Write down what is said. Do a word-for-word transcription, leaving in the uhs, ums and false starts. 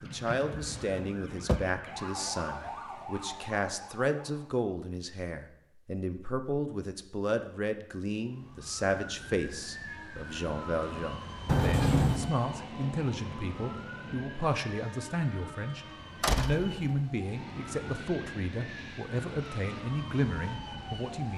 The child was standing with his back to the sun, which cast threads of gold in his hair, and empurpled with its blood-red gleam the savage face of Jean Valjean. Then, smart, intelligent people who will partially understand your French, and no human being except the thought reader will ever obtain any glimmering of what you mean.